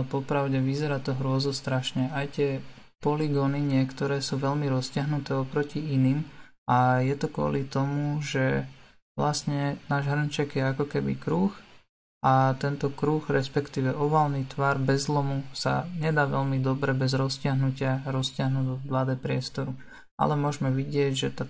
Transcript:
Popravde vyzerá to hrôzostrašne. Aj tie poligóny niektoré sú veľmi rozťahnuté oproti iným a je to kvôli tomu, že vlastne náš hrnček je ako keby kruh a tento kruh, respektíve oválny tvar bez zlomu sa nedá veľmi dobre bez rozťahnutia rozťahnuť do 2D priestoru. Ale môžeme vidieť, že tá